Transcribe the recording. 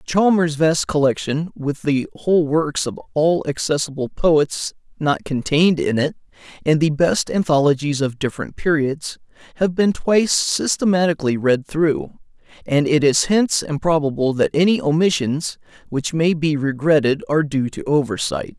Chalmers' vast collection, with the whole works of all accessible poets not contained in it, and the best anthologies of different periods, have been twice systematically read through, and it is hence improbable that any omissions which may be regretted are due to oversight.